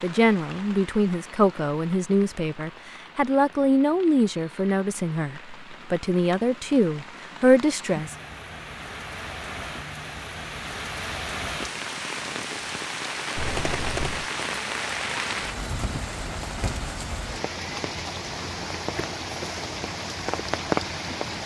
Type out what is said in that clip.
The general, between his cocoa and his newspaper, had luckily no leisure for noticing her, but to the other two, her distress